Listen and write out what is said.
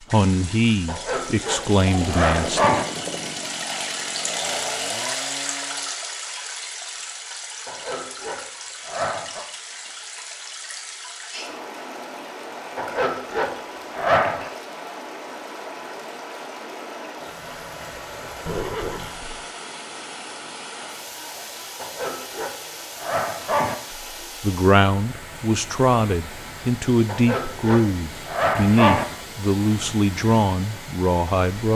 "Hun-He!" exclaimed the master. The ground was trodden into a deep groove beneath the loosely drawn rawhide rug.